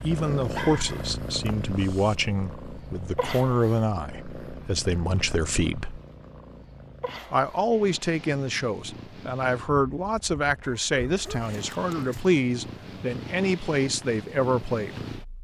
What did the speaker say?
Even the horses seem to be watching with the corner of an eye as they munch their feed. I always take in the shows, and I've heard lots of actors say this town is harder to please than any place they've ever played.